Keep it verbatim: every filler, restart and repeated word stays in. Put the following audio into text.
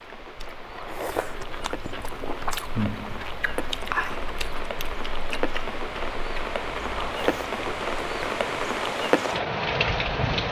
(no speech)